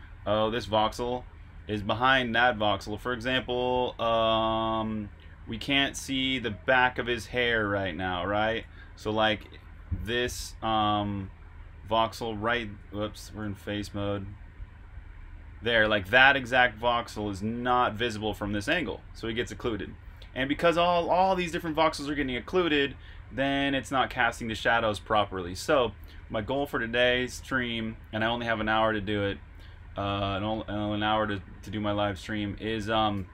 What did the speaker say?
Oh, this voxel is behind that voxel. For example, we can't see the back of his hair right now, right? So like this voxel right, whoops, we're in face mode. There, like that exact voxel is not visible from this angle, so he gets occluded. And because all these different voxels are getting occluded, then it's not casting the shadows properly. So my goal for today's stream, and I only have an hour to do it, an hour to do my live stream, is